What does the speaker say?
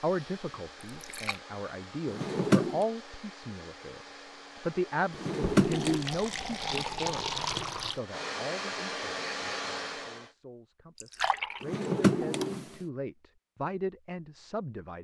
Our difficulties and our ideals are all piecemeal affairs, but the Absolute can do no piecework for us, so that all the interests of our soul's compass raise their heads too late, divided and subdivided.